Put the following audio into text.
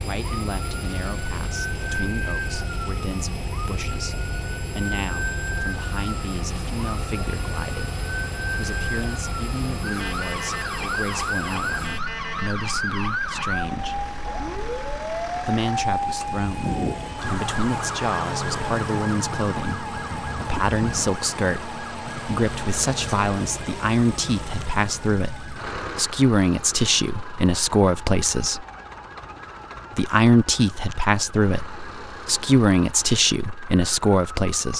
Right and left of the narrow paths between the oaks were dense bushes, and now, from behind these, a female figure glided, whose appearance, even in the gloom, was graceful in outline, noticeably strange. The man-trap was thrown, and between its jaws was part of the woman's clothing, a patterned silk skirt, gripped with such violence that the iron teeth had passed through it, skewering its tissue in a score of places. The iron teeth had passed through it, skewering its tissue in a score of places.